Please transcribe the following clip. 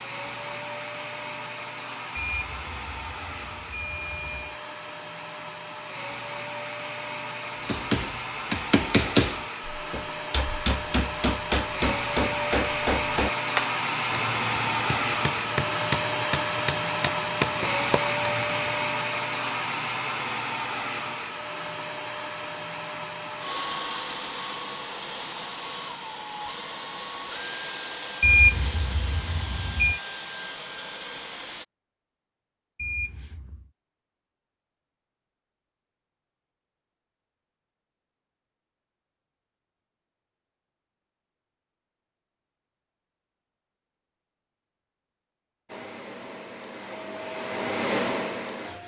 (no speech)